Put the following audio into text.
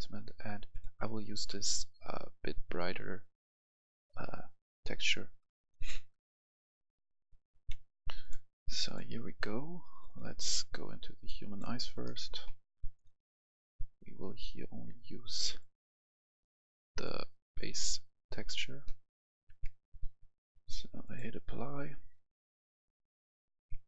and I will use this bit brighter texture. So here we go. Let's go into the human eyes first. We will here only use the base texture. So I hit apply.